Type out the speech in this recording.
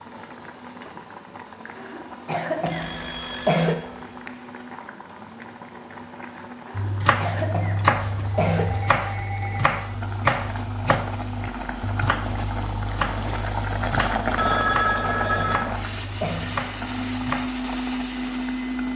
(no speech)